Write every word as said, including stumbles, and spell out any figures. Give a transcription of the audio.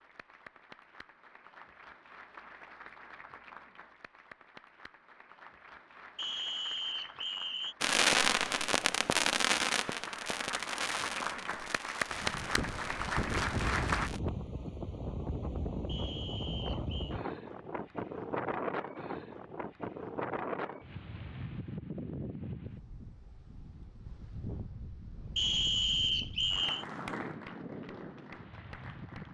(no speech)